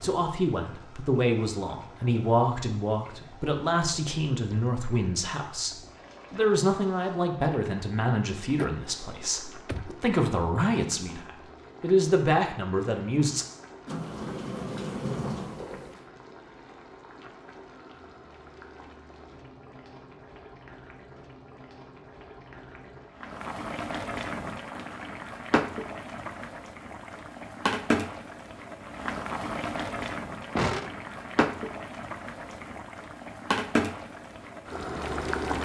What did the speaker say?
So off he went, but the way was long, and he walked and walked, but at last he came to the North Wind's house. There was nothing I'd like better than to manage a theater in this place. Think of the riots we'd had. It is the back number that amuses.